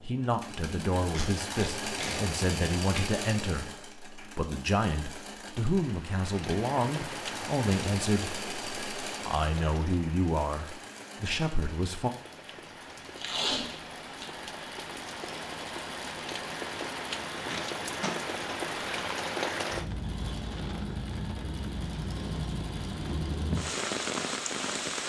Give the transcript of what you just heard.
He knocked at the door with his fist and said that he wanted to enter. But the giant, to whom the castle belonged, only answered, "I know who you are." The shepherd was